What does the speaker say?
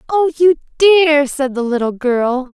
"Oh, you dear," said the little girl.